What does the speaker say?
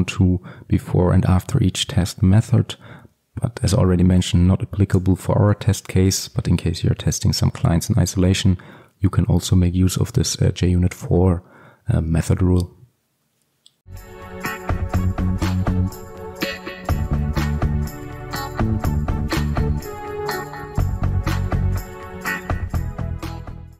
to before and after each test method, but as already mentioned, not applicable for our test case, but in case you're testing some clients in isolation, you can also make use of this JUnit 4 method rule.